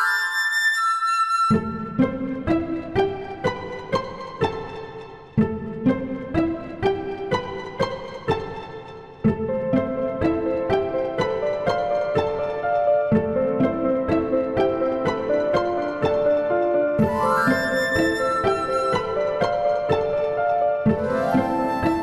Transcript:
(no speech)